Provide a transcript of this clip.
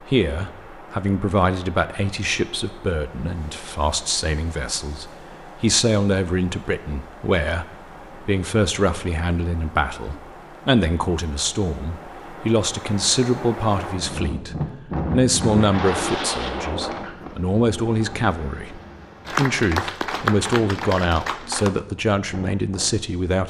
Here, having provided about 80 ships of burden and fast-sailing vessels, he sailed over into Britain, where, being first roughly handled in a battle, and then caught in a storm, he lost a considerable part of his fleet, no small number of foot soldiers, and almost all his cavalry. In truth, almost all had gone out, so that the judge remained in the city without